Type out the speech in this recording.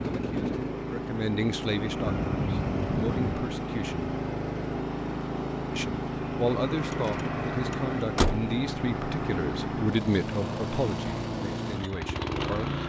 recommending slavish doctrines, promoting persecution, while others thought that his conduct in these three particulars would admit of apology and extenuation. Charles?